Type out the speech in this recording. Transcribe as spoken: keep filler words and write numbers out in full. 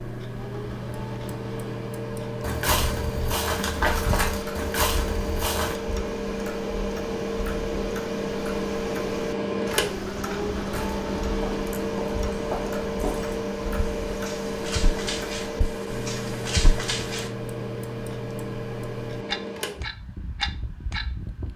(no speech)